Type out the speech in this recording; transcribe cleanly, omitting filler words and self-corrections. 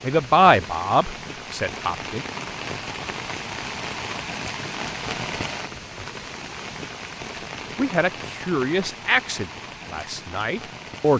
Goodbye, Bob, said Hopkins. We had a curious accident last night, or